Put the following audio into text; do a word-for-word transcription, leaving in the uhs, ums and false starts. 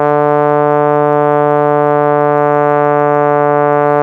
(no speech)